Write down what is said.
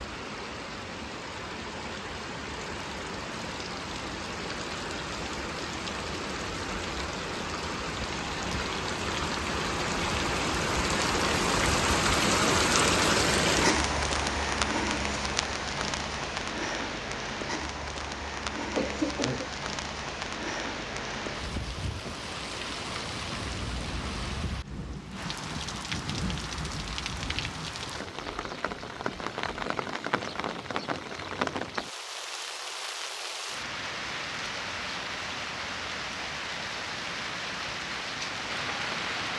(no speech)